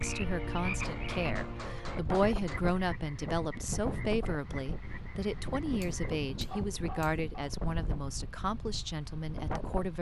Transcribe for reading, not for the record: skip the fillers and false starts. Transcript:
Thanks to her constant care, the boy had grown up and developed so favorably that at 20 years of age he was regarded as one of the most accomplished gentlemen at the court of